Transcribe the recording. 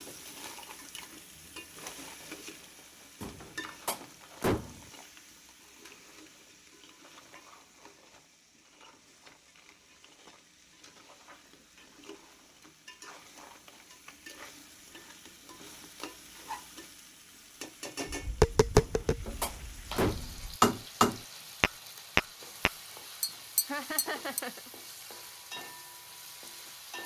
Ha ha ha ha ha.